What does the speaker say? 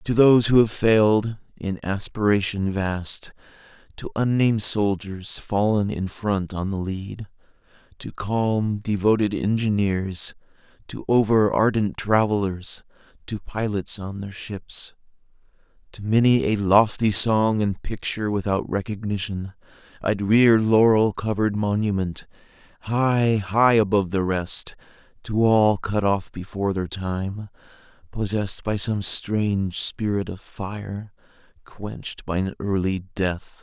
To those who have failed in aspiration vast, to unnamed soldiers fallen in front on the lead, to calm, devoted engineers, to over-ardent travelers, to pilots on their ships, to many a lofty song and picture without recognition, I'd rear laurel-covered monument, high, high above the rest, to all cut off before their time, possessed by some strange spirit of fire, quenched by an early death.